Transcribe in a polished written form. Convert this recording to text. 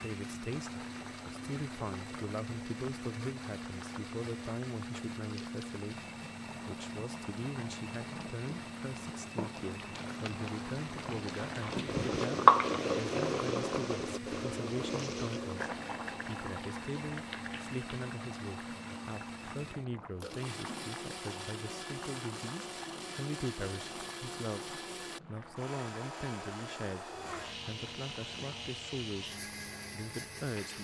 David's taste was too refined to allow him to boast of his happiness before the time when he should marry Thessaly, which was to be when she had turned her 16th year. When he returned to Florida and to Florida, was then by Mr. Willis, conservation control, eating at his table, sleeping under his roof. Out of 30 Negroes dangerously suffered by the simple disease, only 2 perished. His love so long and tenderly shared, and the plant as swift as shoulders, in the urge